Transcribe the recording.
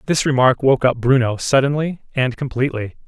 This remark woke up Bruno suddenly and completely.